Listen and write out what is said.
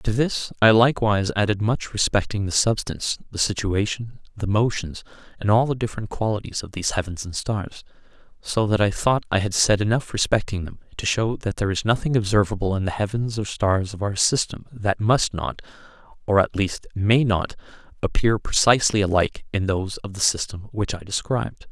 To this I likewise added much respecting the substance, the situation, the motions, and all the different qualities of these heavens and stars, so that I thought I had said enough respecting them to show that there is nothing observable in the heavens or stars of our system that must not, or at least may not, appear precisely alike in those of the system which I described.